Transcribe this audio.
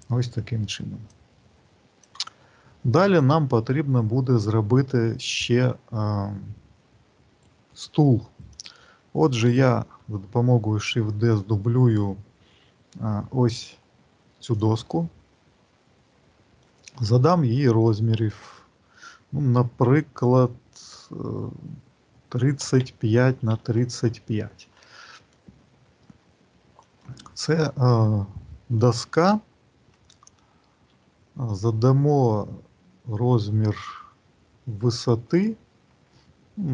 Ось таким чином. Далі нам потрібно буде зробити ще стул. Отже, я за допомогою Shift-D здублюю ось цю доску. Задам її розмірів. Ну, наприклад, 35 на 35. Це доска. Задамо розмір висоти